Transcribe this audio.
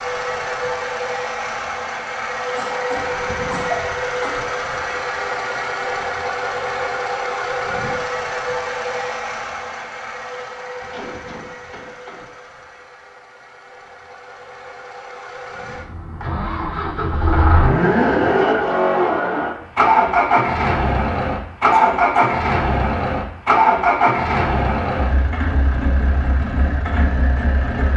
(no speech)